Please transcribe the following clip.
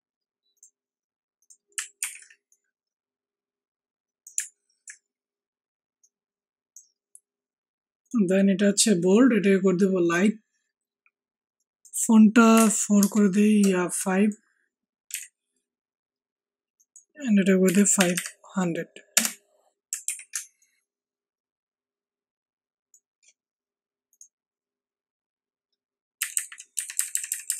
দেন এটা হচ্ছে বোল্ড, এটাকে করে দেবো লাইট, ফন্টটা 4 করে দিই 5, এন্ড এটা করে দিই 500।